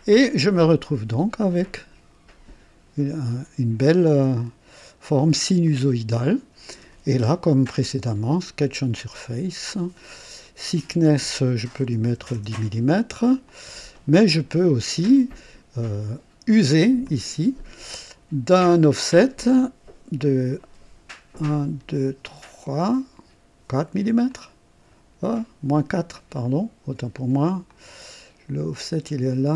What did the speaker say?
Et je me retrouve donc avec une belle forme sinusoïdale. Et là, comme précédemment, Sketch on Surface, thickness, je peux lui mettre 10 mm, mais je peux aussi user ici d'un offset de 1, 2, 3, 4 mm, moins 4, pardon, autant pour moi, le offset il est là.